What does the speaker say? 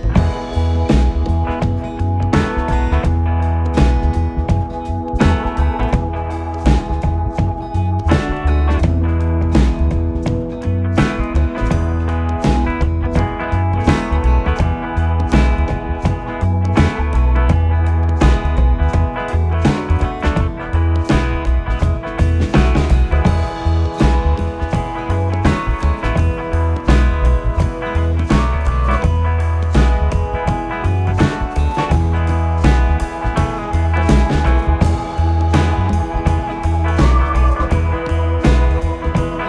(no speech)